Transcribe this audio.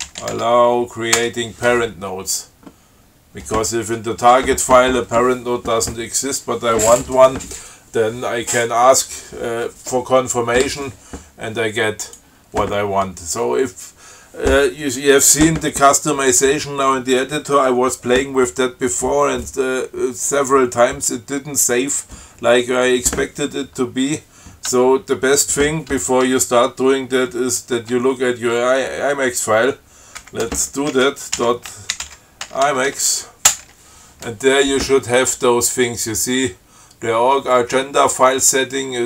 allow creating parent nodes. Because if in the target file a parent node doesn't exist, but I want one, then I can ask for confirmation and I get what I want. So if you have seen the customization now in the editor, I was playing with that before, and several times it didn't save like I expected it to be. So the best thing before you start doing that is that you look at your IMAX file. Let's do that, .IMAX, and there you should have those things. You see the org agenda file setting